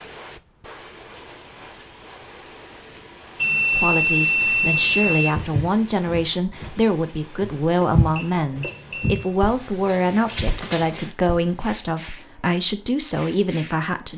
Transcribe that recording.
qualities, then surely after one generation there would be goodwill among men. If wealth were an object that I could go in quest of, I should do so even if I had to